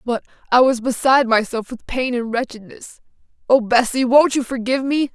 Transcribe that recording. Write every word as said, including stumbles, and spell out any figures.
but I was beside myself with pain and wretchedness. Oh, Bessie, won't you forgive me?